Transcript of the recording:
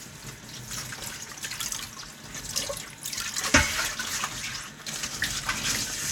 (no speech)